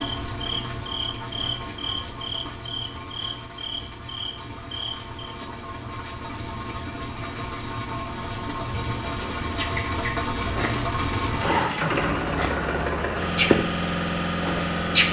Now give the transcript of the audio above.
(no speech)